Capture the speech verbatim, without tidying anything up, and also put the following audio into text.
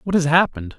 What has happened?